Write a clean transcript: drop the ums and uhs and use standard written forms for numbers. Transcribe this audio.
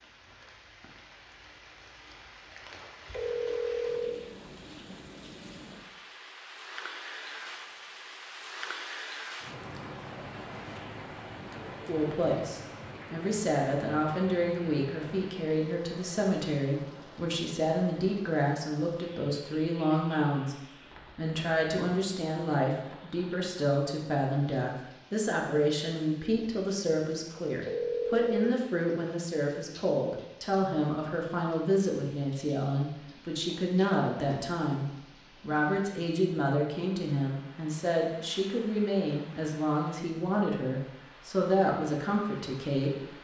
Full place. Every Sabbath, and often during the week, her feet carried her to the cemetery, where she sat in the deep grass and looked at those 3 long mounds, and tried to understand life, deeper still to fathom death. This operation repeat till the syrup is clear. Put in the fruit when the syrup is cold. Tell him of her final visit with Nancy Ellen, but she could not at that time. Robert's aged mother came to him and said she could remain as long as he wanted her, so that was a comfort to Kate.